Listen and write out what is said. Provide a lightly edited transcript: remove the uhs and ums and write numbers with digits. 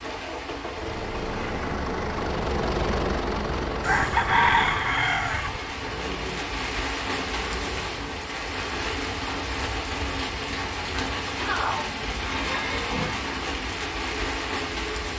(no speech)